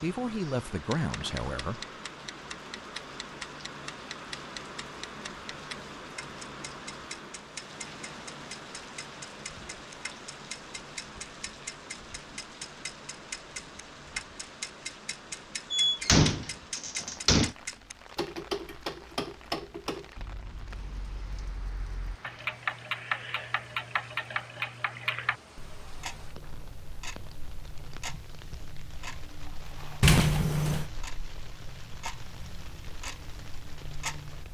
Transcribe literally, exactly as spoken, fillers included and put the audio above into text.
Before he left the grounds, however,